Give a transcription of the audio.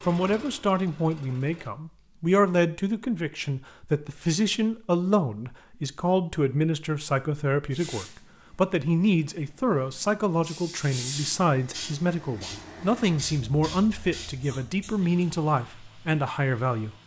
From whatever starting point we may come, we are led to the conviction that the physician alone is called to administer psychotherapeutic work, but that he needs a thorough psychological training besides his medical one. Nothing seems more unfit to give a deeper meaning to life and a higher value.